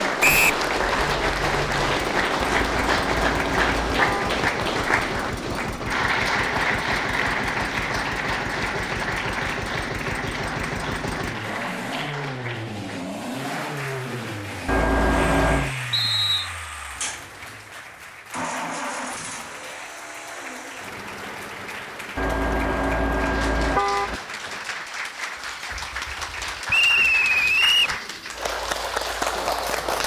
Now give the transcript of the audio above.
(no speech)